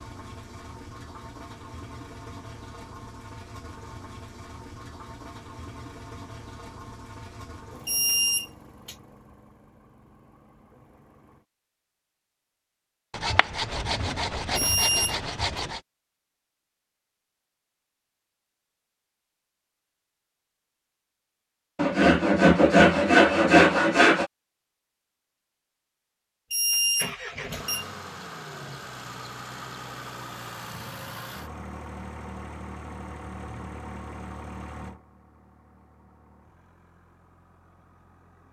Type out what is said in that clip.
(no speech)